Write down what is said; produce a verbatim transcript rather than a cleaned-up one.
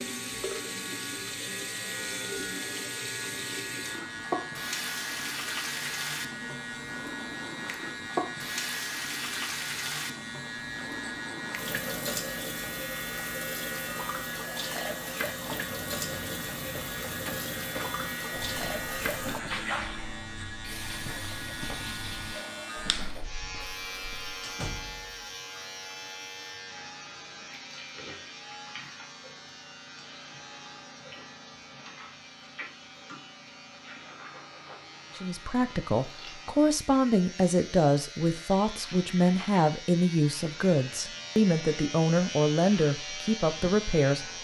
Is practical, corresponding as it does with thoughts which men have in the use of goods. Agreement that the owner or lender keep up the repairs